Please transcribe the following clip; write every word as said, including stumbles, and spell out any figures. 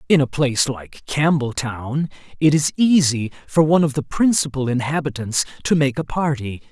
In a place like Campbelltown, it is easy for one of the principal inhabitants to make a party